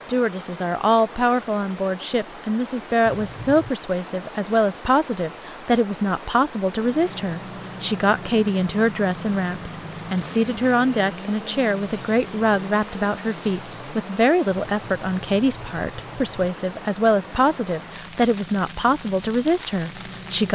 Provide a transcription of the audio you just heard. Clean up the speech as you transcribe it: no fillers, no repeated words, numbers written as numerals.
Stewardesses are all powerful on board ship, and Mrs. Barrett was so persuasive, as well as positive, that it was not possible to resist her. She got Katy into her dress and wraps, and seated her on deck in a chair with a great rug wrapped about her feet, with very little effort on Katy's part, persuasive, as well as positive, that it was not possible to resist her.